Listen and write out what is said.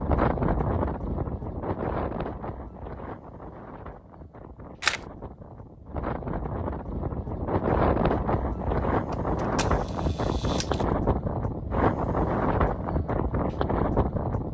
(no speech)